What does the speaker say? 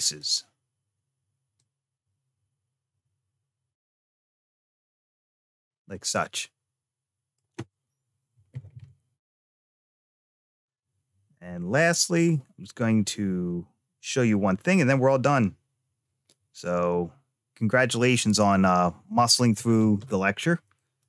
places. Like such. And lastly, I'm just going to show you one thing and then we're all done. So congratulations on muscling through the lecture.